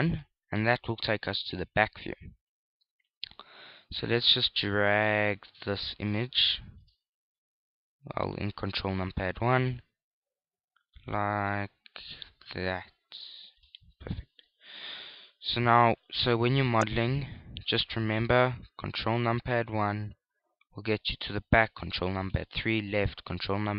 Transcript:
and that will take us to the back view. So let's just drag this image in Control Numpad 1 like that. Perfect. So when you're modeling, just remember Control Numpad 1 will get you to the back, Control Numpad 3 left, Control Numpad